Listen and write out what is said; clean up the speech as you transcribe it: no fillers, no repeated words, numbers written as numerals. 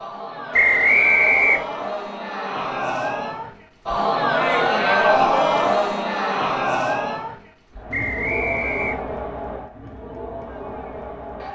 (no speech)